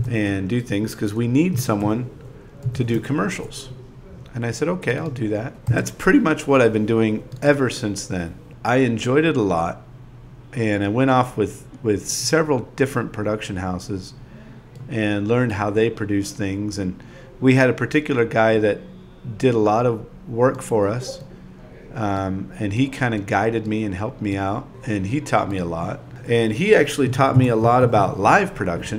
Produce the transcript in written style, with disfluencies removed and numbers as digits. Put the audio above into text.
and do things because we need someone to do commercials. And I said, okay, I'll do that. That's pretty much what I've been doing ever since then. I enjoyed it a lot, and I went off with several different production houses and learned how they produce things. And we had a particular guy that did a lot of work for us, and he kind of guided me and helped me out, and he taught me a lot. And he actually taught me a lot about live production.